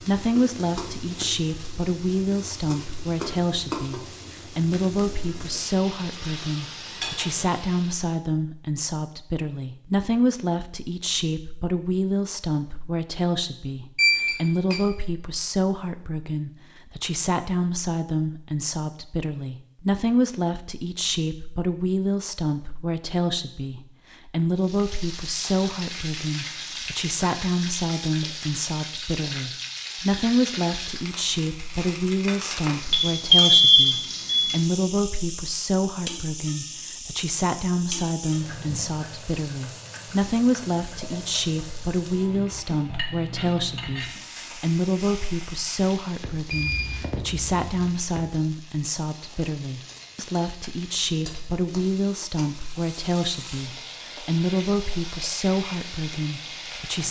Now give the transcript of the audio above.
Nothing was left to each sheep but a wee little stump where a tail should be, and Little Bo Peep was so heartbroken that she sat down beside them and sobbed bitterly. Nothing was left to each sheep but a wee little stump where a tail should be, and Little Bo Peep was so heartbroken that she sat down beside them and sobbed bitterly. Nothing was left to each sheep but a wee little stump where a tail should be, and Little Bo Peep was so heartbroken that she sat down beside them and sobbed bitterly. Nothing was left to each sheep but a wee little stump where a tail should be, and Little Bo Peep was so heartbroken that she sat down beside them and sobbed bitterly. Nothing was left to each sheep but a wee little stump where a tail should be, and Little Bo Peep was so heartbroken that she sat down beside them and sobbed bitterly. Was left to each sheep but a wee little stump where a tail should be, and Little Bo Peep was so heartbroken that she